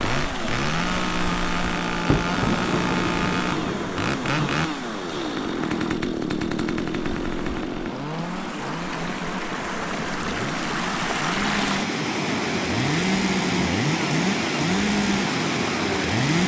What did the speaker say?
(no speech)